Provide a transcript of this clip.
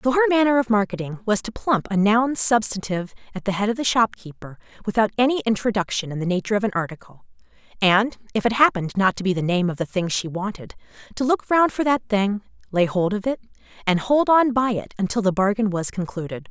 Her manner of marketing was to plump a noun substantive at the head of the shopkeeper without any introduction in the nature of an article. And, if it happened not to be the name of the thing she wanted, to look round for that thing, lay hold of it, and hold on by it until the bargain was concluded.